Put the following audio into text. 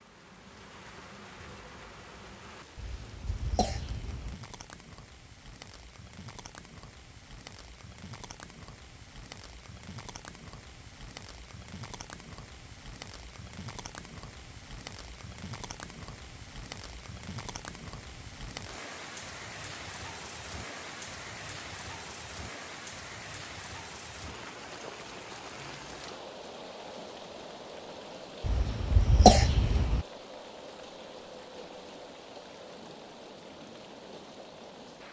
(no speech)